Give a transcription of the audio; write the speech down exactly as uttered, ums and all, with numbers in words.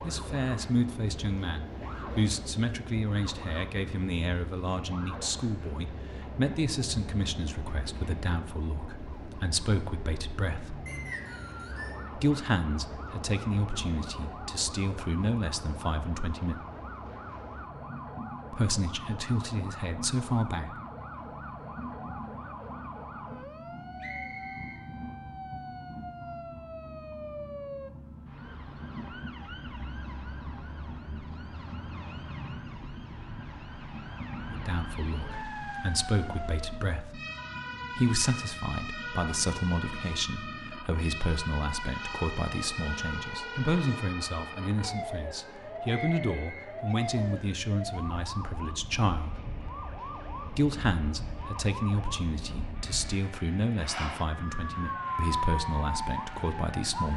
This fair, smooth-faced young man, whose symmetrically arranged hair gave him the air of a large and neat schoolboy, met the Assistant Commissioner's request with a doubtful look, and spoke with bated breath. Gilt Hans had taken the opportunity to steal through no less than five and twenty minutes. The personage had tilted his head so far back doubtful look, and spoke with bated breath. He was satisfied by the subtle modification of his personal aspect caused by these small changes. Composing for himself an innocent face, he opened a door and went in with the assurance of a nice and privileged child. Gilt Hans had taken the opportunity to steal through no less than five and twenty minutes of his personal aspect caused by these small